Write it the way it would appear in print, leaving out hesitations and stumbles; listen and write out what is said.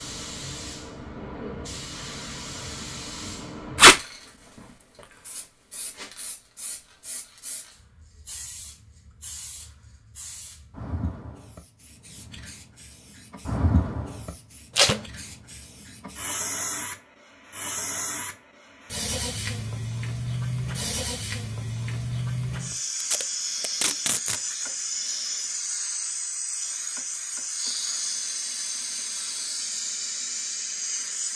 (no speech)